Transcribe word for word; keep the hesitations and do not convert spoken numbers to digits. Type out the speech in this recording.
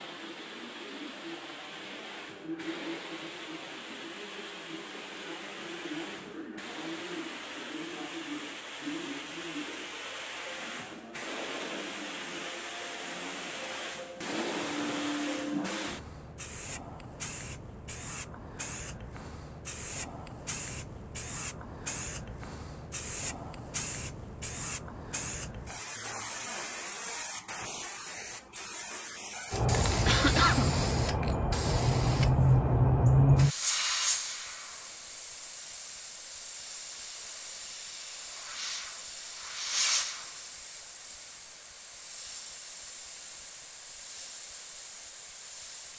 (no speech)